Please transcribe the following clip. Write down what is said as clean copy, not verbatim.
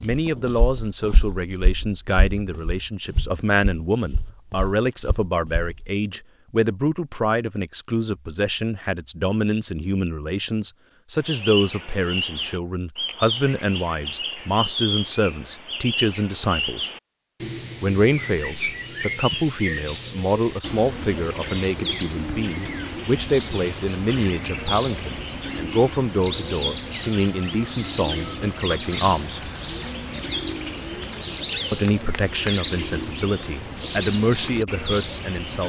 Many of the laws and social regulations guiding the relationships of man and woman are relics of a barbaric age where the brutal pride of an exclusive possession had its dominance in human relations, such as those of parents and children, husband and wives, masters and servants, teachers and disciples. When rain fails, the couple females model a small figure of a naked human being, which they place in a miniature palanquin and go from door to door, singing indecent songs and collecting alms. Without any protection of insensibility, at the mercy of the hurts and insults